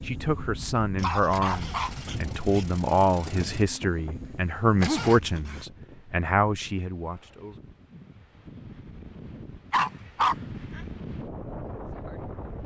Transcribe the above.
She took her son in her arms, and told them all his history and her misfortunes, and how she had watched over him.